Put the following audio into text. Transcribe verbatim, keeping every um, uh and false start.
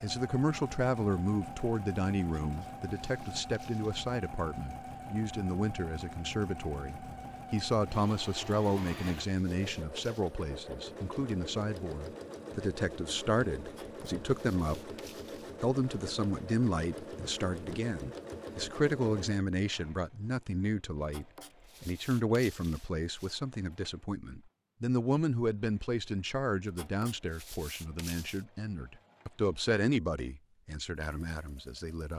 As the commercial traveler moved toward the dining room, the detective stepped into a side apartment, used in the winter as a conservatory. He saw Thomas Ostrello make an examination of several places, including the sideboard. The detective started. As he took them up, held them to the somewhat dim light, and started again. His critical examination brought nothing new to light, and he turned away from the place with something of disappointment. Then the woman who had been placed in charge of the downstairs portion of the mansion entered. "Not to upset anybody," answered Adam Adams as they lit up.